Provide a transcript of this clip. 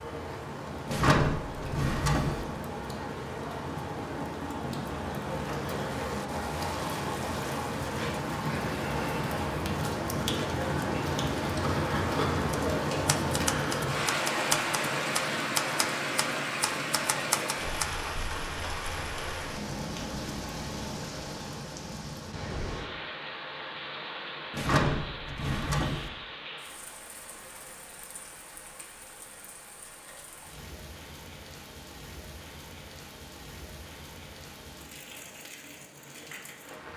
(no speech)